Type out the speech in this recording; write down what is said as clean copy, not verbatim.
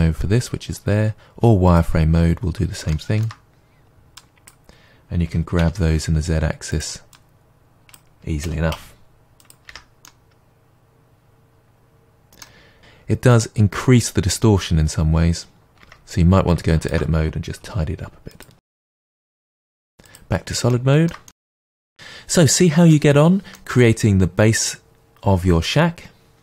mode for this, which is there, or wireframe mode will do the same thing. And you can grab those in the Z-axis easily enough. It does increase the distortion in some ways, so you might want to go into edit mode and just tidy it up a bit. Back to solid mode. So see how you get on creating the base of your shack.